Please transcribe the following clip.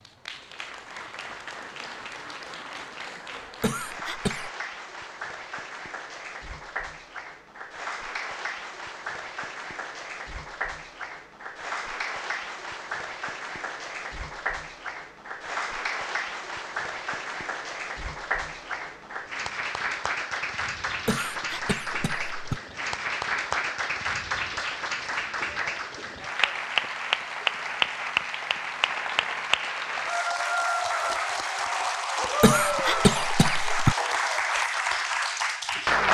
(no speech)